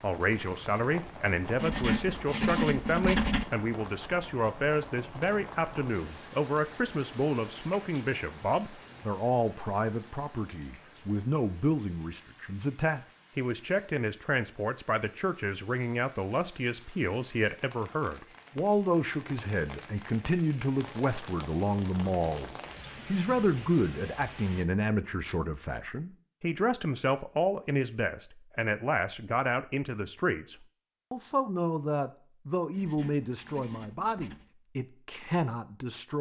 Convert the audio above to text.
I'll raise your salary and endeavor to assist your struggling family, and we will discuss your affairs this very afternoon over a Christmas bowl of smoking bishop, Bob. They're all private property, with no building restrictions attached. He was checked in his transports by the churches ringing out the lustiest peals he had ever heard. Waldo shook his head and continued to look westward along the mall. He's rather good at acting in an amateur sort of fashion. He dressed himself all in his best, and at last got out into the streets. Also know that, though evil may destroy my body, it cannot destroy